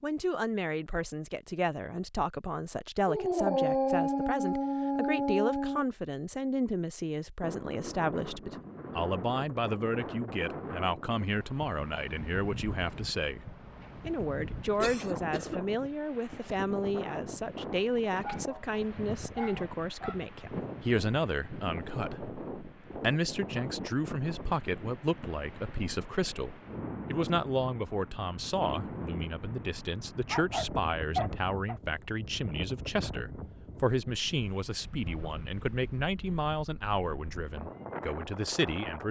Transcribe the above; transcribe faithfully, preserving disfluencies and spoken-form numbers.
When two unmarried persons get together and talk upon such delicate subjects as the present, a great deal of confidence and intimacy is presently established between. I'll abide by the verdict you get, and I'll come here tomorrow night and hear what you have to say. In a word, George was as familiar with the family as such daily acts of kindness and intercourse could make him. Here's another, uncut. And Mister Jenks drew from his pocket what looked like a piece of crystal. It was not long before Tom saw, looming up in the distance, the church spires and towering factory chimneys of Chester, for his machine was a speedy one and could make ninety miles an hour when driven, go into the city, and